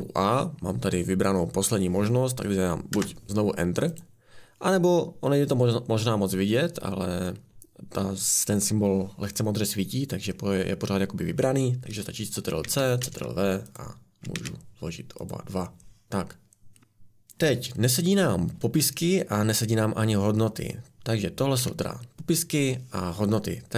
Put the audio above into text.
A mám tady vybranou poslední možnost, tak dám buď znovu Enter, anebo ono je to možná moc vidět, ale ten symbol lehce modře svítí, takže je pořád jakoby vybraný, takže stačí Ctrl-C, Ctrl-V a můžu složit oba dva. Tak. Teď nesedí nám popisky a nesedí nám ani hodnoty. Takže tohle jsou teda popisky a hodnoty.